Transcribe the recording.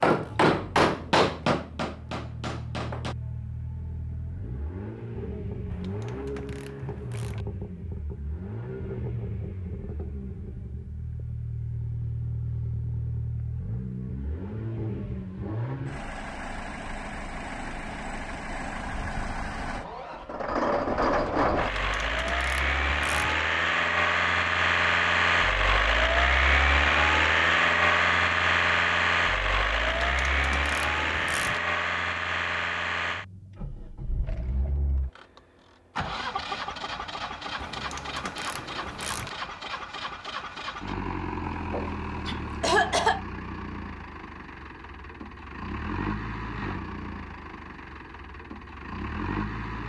(no speech)